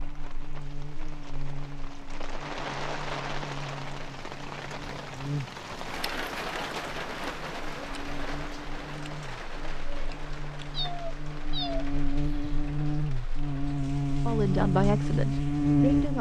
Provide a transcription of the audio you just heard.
Fallen down by accident.